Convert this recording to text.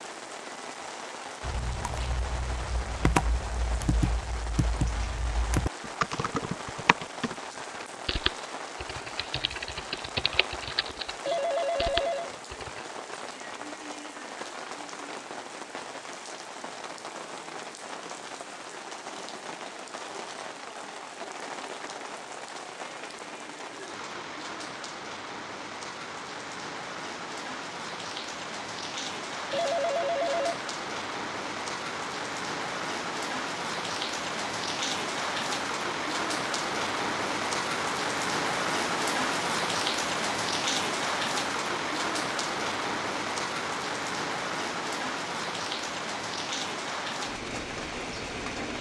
(no speech)